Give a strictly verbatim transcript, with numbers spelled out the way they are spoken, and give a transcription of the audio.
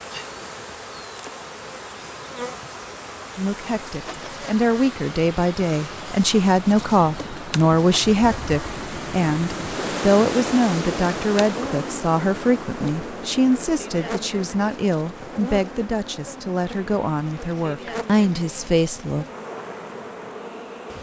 Look hectic, and are weaker day by day, and she had no cough, nor was she hectic, and, though it was known that Doctor Redcliffe saw her frequently, she insisted that she was not ill, and begged the Duchess to let her go on with her work. Mind his face look.